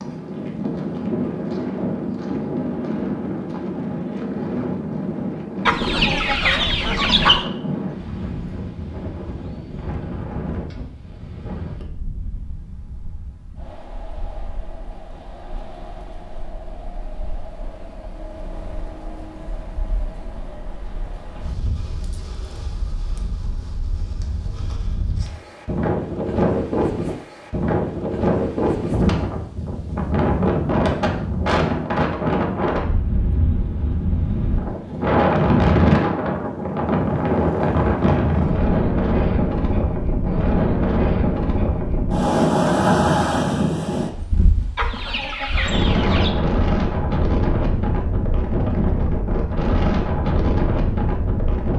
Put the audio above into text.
(no speech)